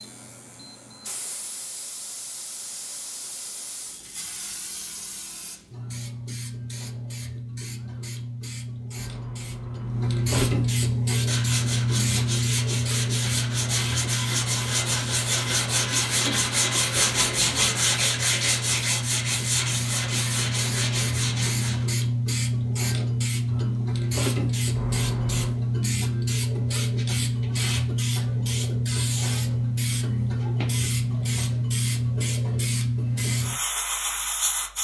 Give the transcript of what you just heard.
(no speech)